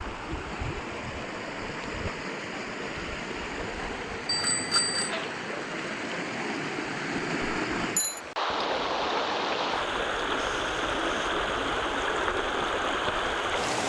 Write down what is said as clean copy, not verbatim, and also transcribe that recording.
(no speech)